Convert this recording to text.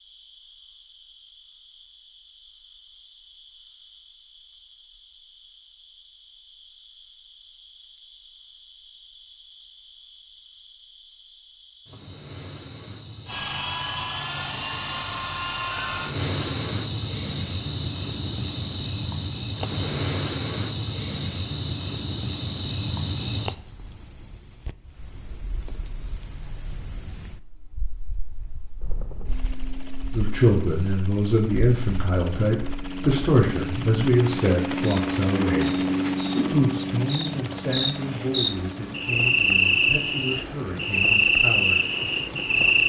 Of children and those of the infantile type, distortion, as we have said, blocks our way. Loose stones and sand and boulders that float in an impetuous hurricane of power.